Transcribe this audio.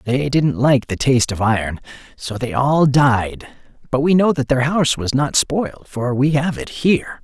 They didn't like the taste of iron, so they all died. But we know that their house was not spoiled, for we have it here.